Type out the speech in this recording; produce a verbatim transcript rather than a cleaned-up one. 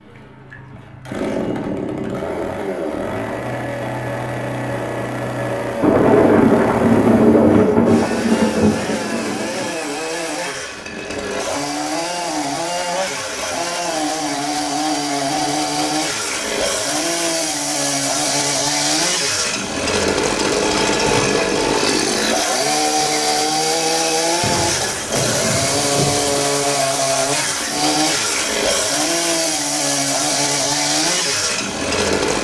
(no speech)